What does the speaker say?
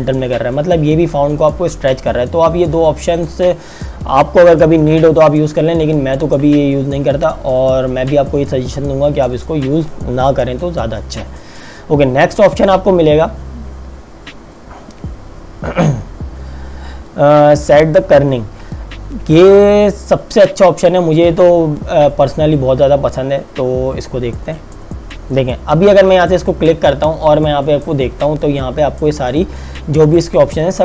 में कर रहा है, मतलब ये भी फाउंड को आपको स्ट्रेच कर रहा है। तो आप ये दो ऑप्शंस आपको अगर कभी नीड हो तो आप यूज़ कर लें, लेकिन मैं तो कभी ये यूज़ नहीं करता और मैं भी आपको ये सजेशन दूंगा कि आप इसको यूज़ ना करें तो ज़्यादा अच्छा है। ओके, नेक्स्ट ऑप्शन आपको मिलेगा सेट द कर्निंग। ये सबसे अच्छा ऑप्शन है, मुझे तो पर्सनली बहुत ज़्यादा पसंद है। तो इसको देखते हैं। देखें, अभी अगर मैं यहाँ से इसको क्लिक करता हूँ और मैं यहाँ पे आपको देखता हूँ तो यहाँ पे आपको ये सारी जो भी इसके ऑप्शन है सब